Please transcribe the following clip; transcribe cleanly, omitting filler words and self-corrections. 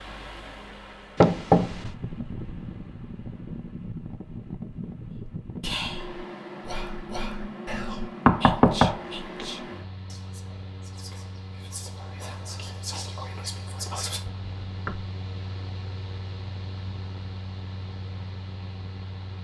(no speech)